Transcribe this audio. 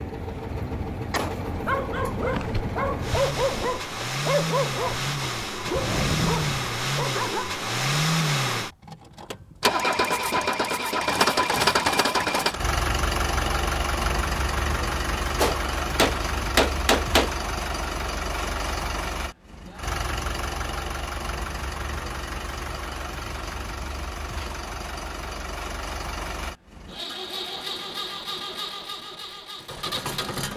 (no speech)